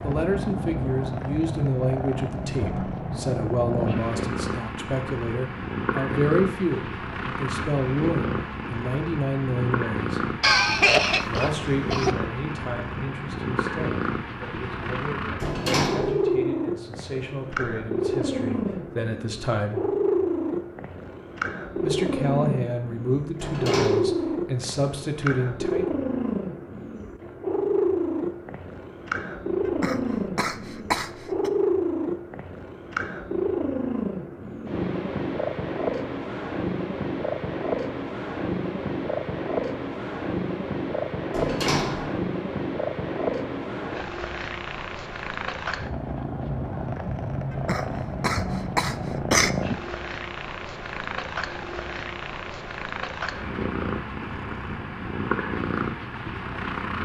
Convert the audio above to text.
The letters and figures used in the language of the tape, said a well-known Boston stock speculator, are very few, but they spell ruin in 99 million ways. Wall Street was at any time an interesting study, but it was never a more agitated and sensational period in its history than at this time. Mr. Callahan removed the two dials and substituting type.